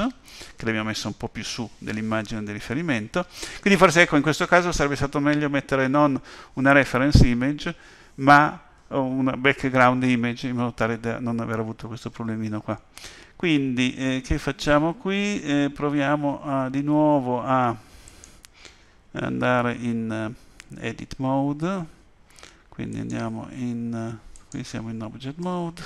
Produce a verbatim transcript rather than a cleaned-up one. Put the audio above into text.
che l'abbiamo messo un po' più su dell'immagine di riferimento. Quindi forse ecco, in questo caso sarebbe stato meglio mettere non una reference image, ma una background image, in modo tale da non aver avuto questo problemino qua. Quindi eh, che facciamo qui? Eh, proviamo a, di nuovo a andare in uh, edit mode, quindi andiamo in uh, qui siamo in object mode,